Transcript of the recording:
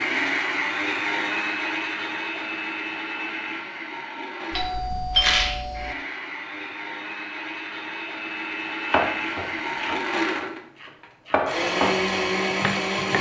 (no speech)